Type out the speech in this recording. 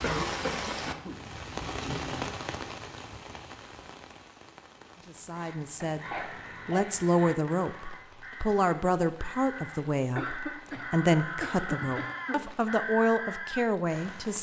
Aside and said, "Let's lower the rope, pull our brother part of the way up, and then cut the rope." Of the oil of caraway to